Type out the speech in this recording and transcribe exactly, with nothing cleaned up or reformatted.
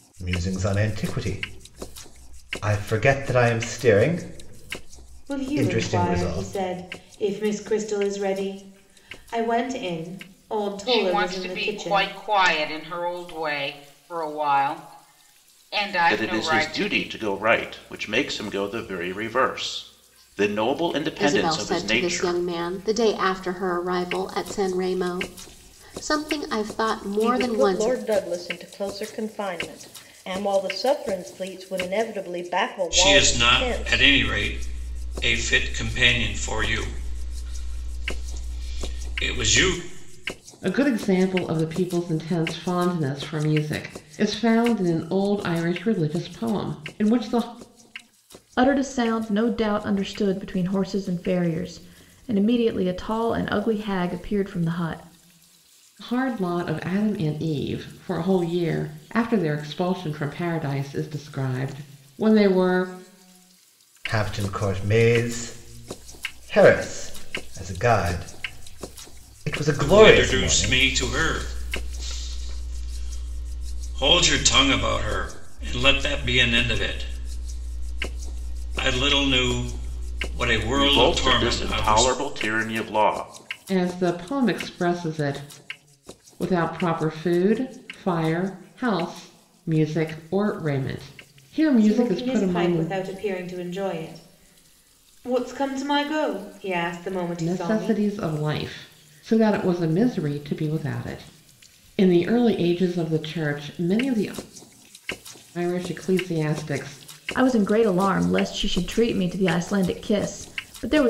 Musings on Antiquity. I forget that I am steering. Will you inquire, he said, if Miss Crystal is ready? I went in. Old Toller was in the kitchen. She wants to be quite quiet in her old way for a while, and I've no right. That it is his duty to go right, which makes him go the very reverse. The noble independence of his nature. Isabel said to this young man the day after her arrival at San Remo. Something I've thought more than once. He would put Lord Douglas into closer confinement, and while the Suffren fleets would inevitably baffle Wallace's she is not, defense, at any rate, a fit companion for you. It was you. A good example of the people's intense fondness for music is found in an old Irish religious poem, in which the uttered a sound no doubt understood between horses and farriers, and immediately a tall and ugly hag appeared from the hut. The hard lot of Adam and Eve for a whole year after their expulsion from paradise is described, when they were Hampton Court Maze, Harris as a guide. It was a glorious morning. Introduce me to her. Hold your tongue about her, and let that be an end of it. I little knew what a world of torment this intolerable was. Tyranny of law. As the poem expresses it, without proper food, fire, house, music, or raiment. Here music is put among without appearing to enjoy it. What's come to my go? He asked the moment he saw me. Necessities of life, so that it was a misery to be without it. In the early ages of the church, many of the Irish ecclesiastics. I was in great alarm lest she should treat me to the Icelandic kiss, but there was